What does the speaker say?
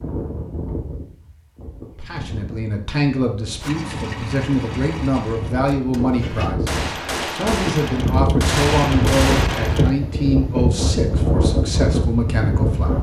passionately in a tangle of disputes for the possession of a great number of valuable money prizes. Some of these had been offered so long ago as 1906 for successful mechanical flower.